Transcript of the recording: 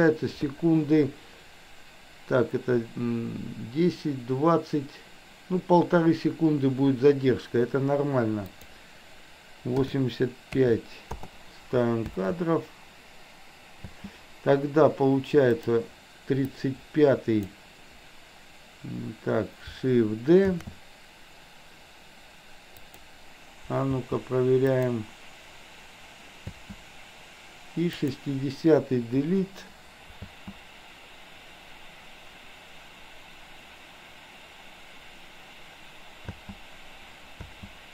Это секунды, так, это 10, 20, ну, 1,5 секунды будет задержка, это нормально. 85 ставим кадров. Тогда получается 35, так, Shift-D. А ну-ка проверяем. И 60-й Delete.